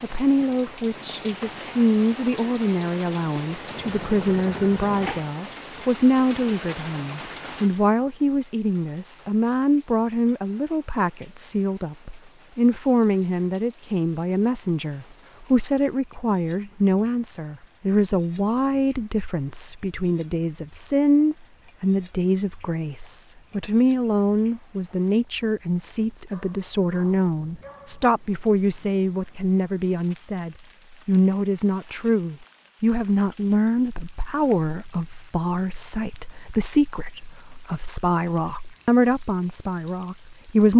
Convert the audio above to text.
a penny loaf which, as it seemed, the ordinary allowance to the prisoners in Bridewell, was now delivered him, and while he was eating this, a man brought him a little packet sealed up, informing him that it came by a messenger, who said it required no answer. There is a wide difference between the days of sin and the days of grace. What to me alone was the nature and seat of the disorder known. Stop before you say what can never be unsaid. You know it is not true. You have not learned the power of far sight, the secret of Spy Rock. Hammered up on Spy Rock, he was